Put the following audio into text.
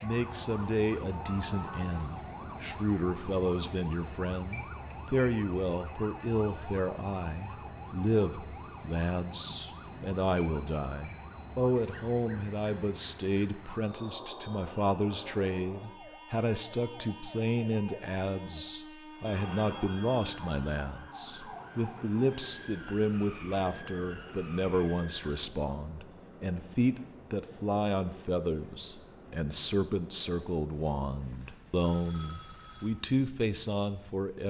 Make someday a decent end, shrewder fellows than your friend. Fare you well, for ill fare I. Live, lads, and I will die. Oh, at home had I but stayed, prenticed to my father's trade, had I stuck to plain and adze, I had not been lost, my lads. With the lips that brim with laughter, but never once respond, and feet that fly on feathers, and serpent-circled wand. Lone, we two face on forever.